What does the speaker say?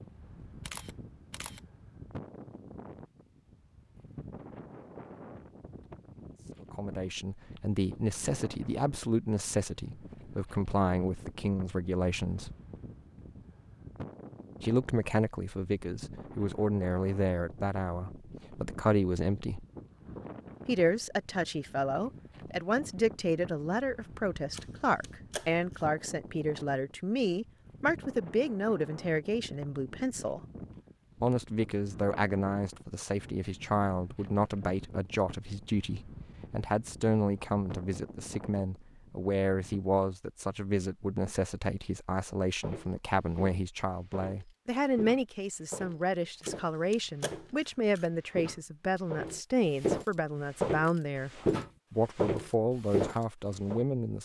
Accommodation and the necessity, the absolute necessity of complying with the king's regulations. She looked mechanically for Vickers, who was ordinarily there at that hour, but the cuddy was empty. Peters, a touchy fellow, at once dictated a letter of protest to Clark, and Clark sent Peters' letter to me, marked with a big note of interrogation in blue pencil. Honest Vickers, though agonized for the safety of his child, would not abate a jot of his duty, and had sternly come to visit the sick men, aware as he was that such a visit would necessitate his isolation from the cabin where his child lay. They had in many cases some reddish discoloration, which may have been the traces of betel nut stains, for betel nuts abound there. What will befall those half-dozen women in the